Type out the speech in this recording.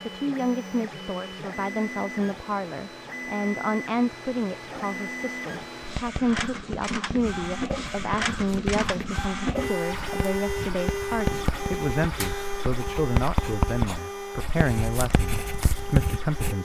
The two youngest Miss Thorpes were by themselves in the parlor, and on Anne's putting it to call her sister, Catherine took the opportunity of asking the other for some particulars of their yesterday's party. It was empty, so the children ought to have been there, preparing their lessons. Mr. Templeton